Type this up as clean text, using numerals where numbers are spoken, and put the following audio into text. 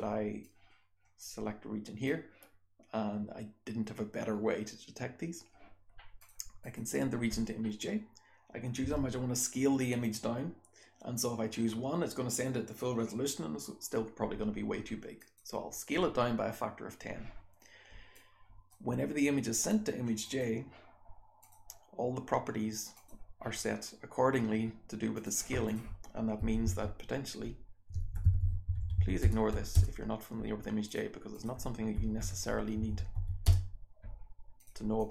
I select a region here, and I didn't have a better way to detect these. I can send the region to ImageJ. I can choose how much I want to scale the image down, and so if I choose 1, it's going to send it to full resolution, and it's still probably going to be way too big. So I'll scale it down by a factor of 10. Whenever the image is sent to ImageJ, all the properties are set accordingly to do with the scaling, and that means that potentially, please ignore this if you're not familiar with ImageJ, because it's not something that you necessarily need to know about.